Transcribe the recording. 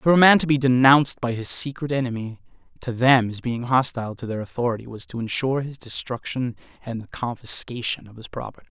For a man to be denounced by his secret enemy to them as being hostile to their authority was to ensure his destruction and the confiscation of his property.